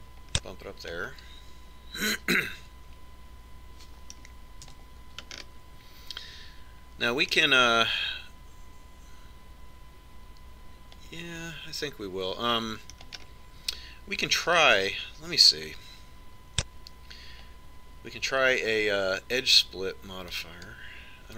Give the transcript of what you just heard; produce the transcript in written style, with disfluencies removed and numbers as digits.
Bump it up there. Now we can, yeah, I think we will. We can try, let me see. We can try a edge split modifier. I